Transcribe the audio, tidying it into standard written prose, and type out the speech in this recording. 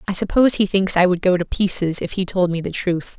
I suppose he thinks I would go to pieces if he told me the truth.